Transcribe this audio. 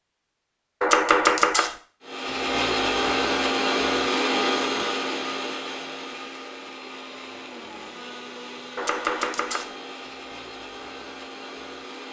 (no speech)